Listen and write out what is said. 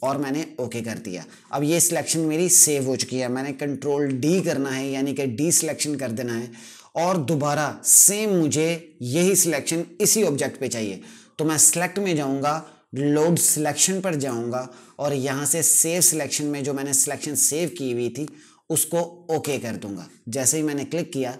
और मैंने ओके कर दिया। अब ये सिलेक्शन मेरी सेव हो चुकी है। मैंने कंट्रोल डी करना है, यानी कि डी सिलेक्शन कर देना है और दोबारा सेम मुझे यही सिलेक्शन इसी ऑब्जेक्ट पे चाहिए। तो मैं सेलेक्ट में जाऊंगा, लोड सिलेक्शन पर जाऊंगा और यहाँ से सेव सिलेक्शन में जो मैंने सिलेक्शन सेव की हुई थी उसको ओके कर दूंगा। जैसे ही मैंने क्लिक किया